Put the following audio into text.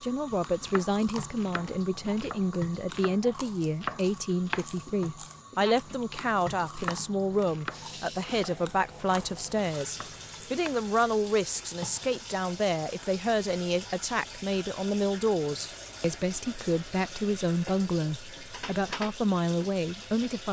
General Roberts resigned his command and returned to England at the end of the year 1853. I left them cowed up in a small room at the head of a back flight of stairs, bidding them run all risks and escape down there if they heard any attack made on the mill doors. As best he could back to his own bungalow, about half a mile away, only to find